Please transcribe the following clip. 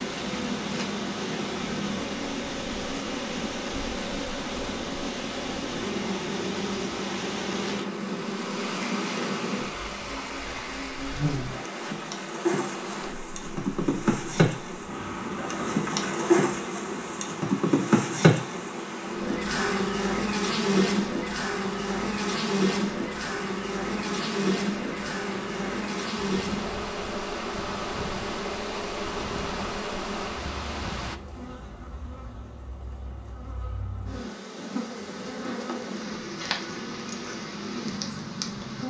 (no speech)